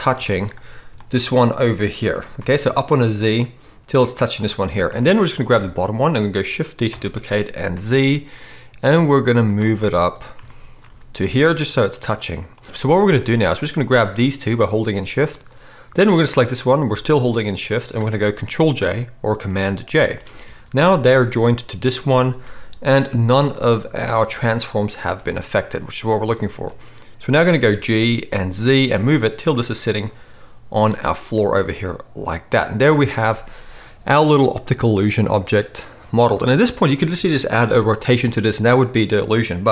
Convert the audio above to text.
touching this one over here. Okay, so up on a Z till it's touching this one here. And then we're just gonna grab the bottom one and go Shift D to duplicate and Z, and we're gonna move it up to here just so it's touching. So what we're gonna do now is we're just gonna grab these two by holding in Shift. Then we're gonna select this one, we're still holding in Shift, and we're gonna go Control J or Command J. Now they're joined to this one, and none of our transforms have been affected, which is what we're looking for. So we're now gonna go G and Z and move it till this is sitting on our floor over here like that. And there we have our little optical illusion object modeled. And at this point, you could just add a rotation to this, and that would be the illusion. But